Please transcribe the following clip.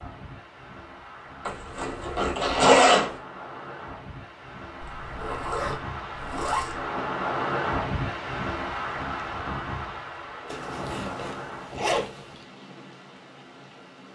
(no speech)